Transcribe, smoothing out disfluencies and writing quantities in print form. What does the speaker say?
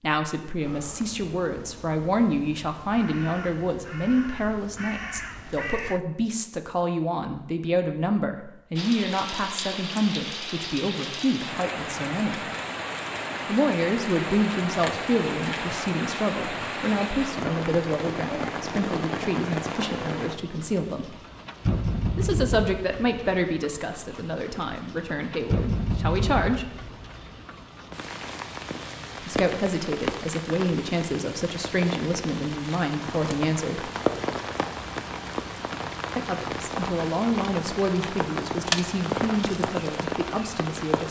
"Now," said Priamus, "cease your words, for I warn you ye shall find in yonder woods many perilous knights. They'll put forth beasts to call you on; they be out of number, and ye are not past 700, which be over few to fight with so many." The warriors, who had proved themselves fearless in the preceding struggle, were now posted on a bit of level ground, sprinkled with trees in sufficient numbers to conceal them. "This is a subject that might better be discussed at another time," returned Heyward. "Shall we charge?" The scout hesitated, as if weighing the chances of such a strange enlistment in his mind before he answered. Upwards, until a long line of swarthy figures was to receive pain to the cover with the obstinacy of